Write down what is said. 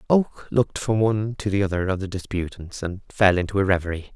Oak looked from one to the other of the disputants, and fell into a reverie.